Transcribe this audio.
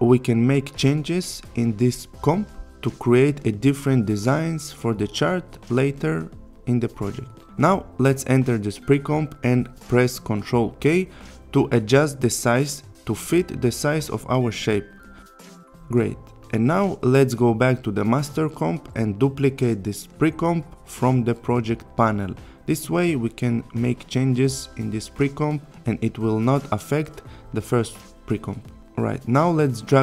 we can make changes in this comp to create a different designs for the chart later in the project. Now let's enter this pre-comp and press Ctrl K to adjust the size to fit the size of our shape. Great. And now let's go back to the master comp and duplicate this pre-comp from the project panel. This way we can make changes in this pre-comp and it will not affect the first pre-comp. Right, now let's drag